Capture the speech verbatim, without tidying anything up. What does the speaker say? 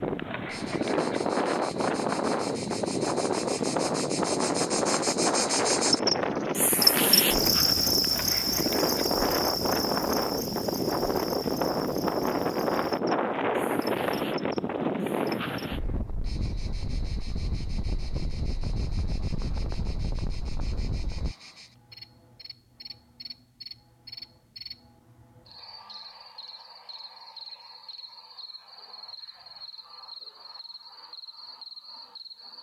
(no speech)